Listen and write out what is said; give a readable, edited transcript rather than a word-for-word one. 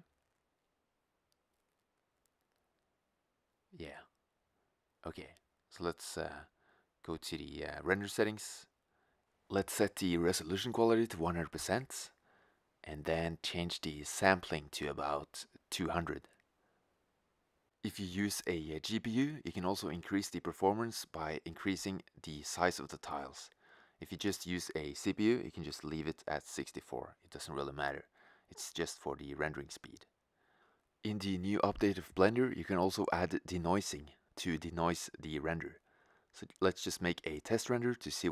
Yeah. Okay, so let's go to the render settings. Let's set the resolution quality to 100% and then change the sampling to about 200. If you use a GPU, you can also increase the performance by increasing the size of the tiles. If you just use a CPU, you can just leave it at 64. It doesn't really matter. It's just for the rendering speed. In the new update of Blender, you can also add denoising to denoise the render. So let's just make a test render to see